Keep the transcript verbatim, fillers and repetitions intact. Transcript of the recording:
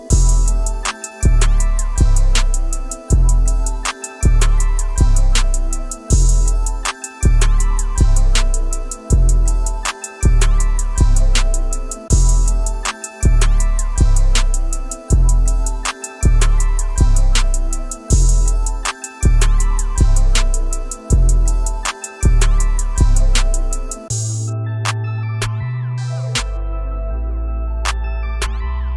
(no speech)